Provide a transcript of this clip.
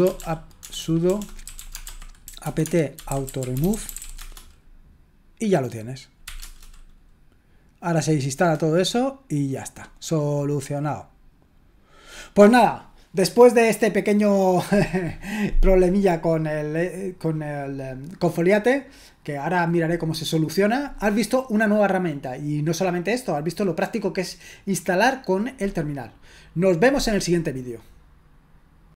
sudo apt auto remove y ya lo tienes. Ahora se desinstala todo eso y ya está, solucionado. Pues nada, después de este pequeño problemilla con Foliate, que ahora miraré cómo se soluciona, has visto una nueva herramienta. Y no solamente esto, has visto lo práctico que es instalar con el terminal. Nos vemos en el siguiente vídeo.